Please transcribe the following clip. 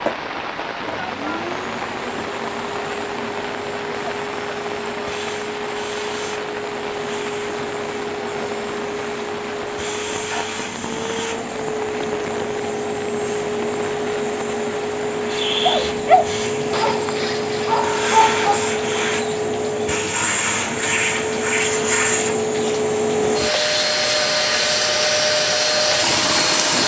(no speech)